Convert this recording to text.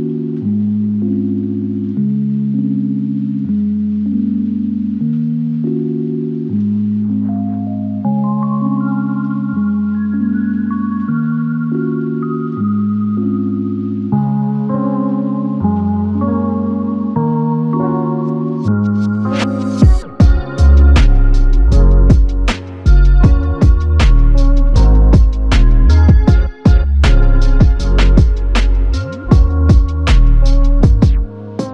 (no speech)